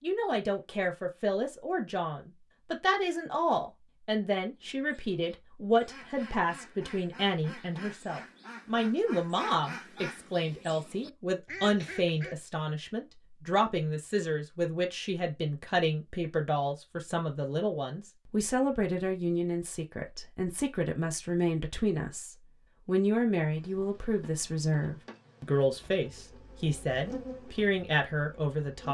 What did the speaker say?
You know I don't care for Phyllis or John. But that isn't all." And then she repeated what had passed between Annie and herself. "My new mamma!" exclaimed Elsie with unfeigned astonishment, dropping the scissors with which she had been cutting paper dolls for some of the little ones. "We celebrated our union in secret, and secret it must remain between us. When you are married, you will approve this reserve." "Girl's face," he said, peering at her over the top